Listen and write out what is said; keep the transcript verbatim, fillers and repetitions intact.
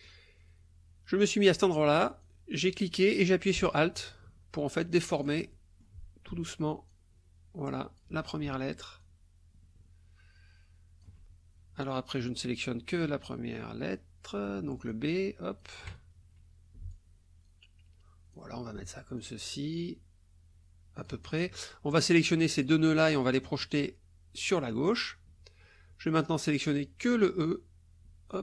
Je me suis mis à cet endroit-là, j'ai cliqué et j'ai appuyé sur Alt pour en fait déformer tout doucement, voilà, la première lettre. Alors après je ne sélectionne que la première lettre, donc le B, hop. Voilà, on va mettre ça comme ceci, à peu près. On va sélectionner ces deux nœuds là et on va les projeter sur la gauche. Je vais maintenant sélectionner que le E. Hop.